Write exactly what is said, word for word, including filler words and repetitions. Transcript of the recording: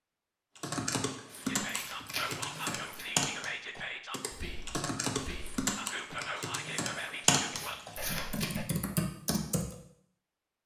(no speech)